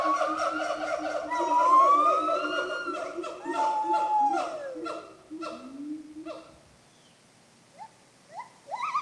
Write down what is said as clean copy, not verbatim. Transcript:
(no speech)